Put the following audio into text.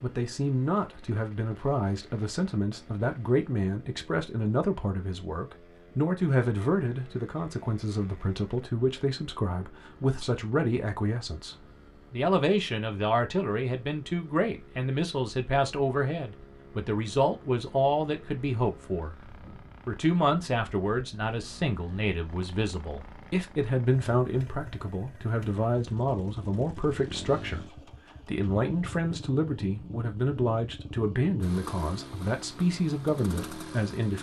but they seem not to have been apprised of the sentiments of that great man expressed in another part of his work, nor to have adverted to the consequences of the principle to which they subscribe with such ready acquiescence. The elevation of the artillery had been too great, and the missiles had passed overhead, but the result was all that could be hoped for. For 2 months afterwards, not a single native was visible. If it had been found impracticable to have devised models of a more perfect structure, the enlightened friends to liberty would have been obliged to abandon the cause of that species of government as indefensible.